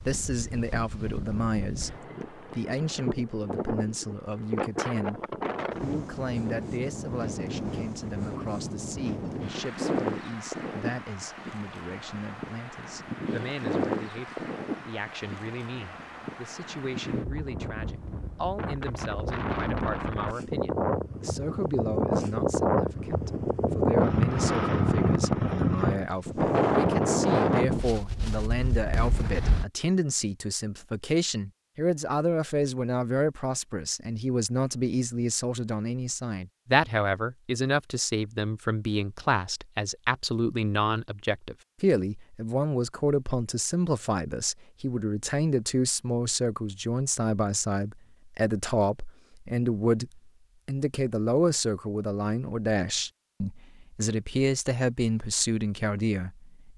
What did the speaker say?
This is in the alphabet of the Mayas. The ancient people of the peninsula of Yucatan all claim that their civilization came to them across the sea in ships from the east, that is, in the direction of Atlantis. The man is really hateful, the action really mean, the situation really tragic, all in themselves and quite apart from our opinion. The circle below is not significant, for there are many circular figures in the Maya alphabet. We can see, therefore, in the Landa alphabet, a tendency to simplification. Herod's other affairs were not very prosperous, and he was not to be easily assaulted on any side. That, however, is enough to save them from being classed as absolutely non-objective. Clearly, if one was called upon to simplify this, he would retain the two small circles joined side by side at the top, and would indicate the lower circle with a line or dash, as it appears to have been pursued in Chaldea.